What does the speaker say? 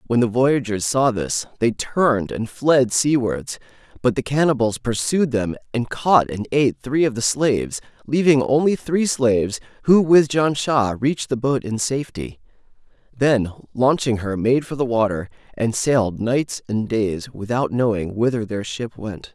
When the voyagers saw this, they turned and fled seawards, but the cannibals pursued them and caught and ate 3 of the slaves, leaving only 3 slaves who, with Janshah, reached the boat in safety. Then, launching her, made for the water and sailed nights and days without knowing whither their ship went.